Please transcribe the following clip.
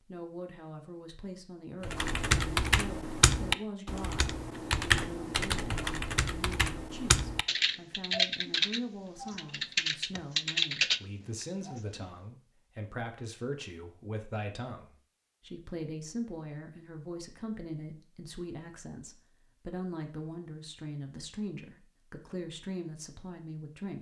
No wood, however, was placed on the earth. It was dry. Cheese. I found it an agreeable asylum from the snow and rain. Leave the sins of the tongue, and practice virtue with thy tongue. She played a simple air, and her voice accompanied it in sweet accents, but unlike the wondrous strain of the stranger, the clear stream that supplied me with drink.